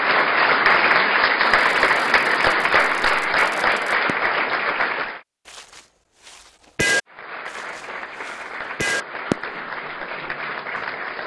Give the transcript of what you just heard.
(no speech)